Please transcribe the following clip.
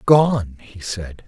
"Gone," he said.